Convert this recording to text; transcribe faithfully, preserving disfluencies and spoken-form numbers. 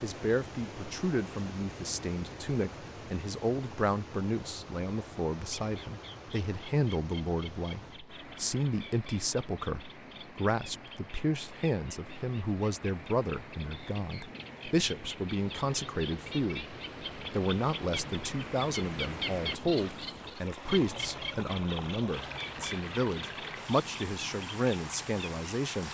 His bare feet protruded from beneath his stained tunic, and his old brown burnous lay on the floor beside him. They had handled the Lord of Life, seen the empty sepulchre, grasped the pierced hands of him who was their brother and their God. Bishops were being consecrated freely. There were not less than two thousand of them, all told, and of priests an unknown number in the village. Much to his chagrin and scandalization,